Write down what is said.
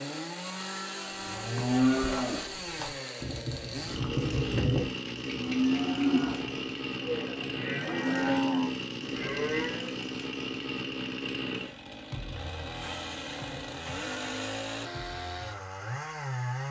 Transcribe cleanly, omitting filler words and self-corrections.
(no speech)